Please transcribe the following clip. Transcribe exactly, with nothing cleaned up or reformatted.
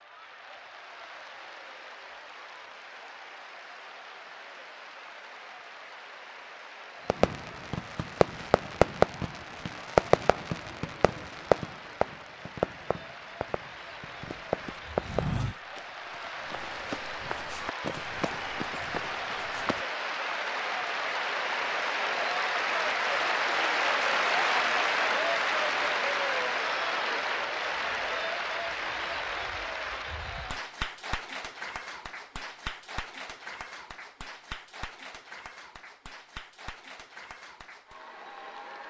(no speech)